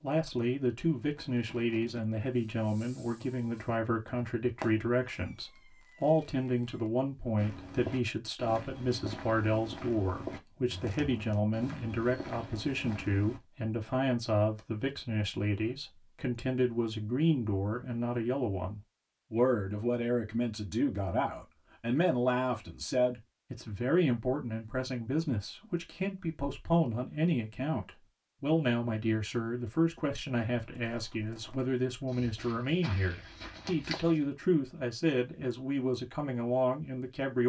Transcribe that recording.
Lastly, the two vixenish ladies and the heavy gentleman were giving the driver contradictory directions, all tending to the one point that he should stop at Mrs. Bardell's door, which the heavy gentleman, in direct opposition to and defiance of the vixenish ladies, contended was a green door and not a yellow one. Word of what Eric meant to do got out, and men laughed and said, "It's very important and pressing business, which can't be postponed on any account." "Well now, my dear sir, the first question I have to ask is whether this woman is to remain here." "To tell you the truth," I said, as we was a-coming along in the cabriolet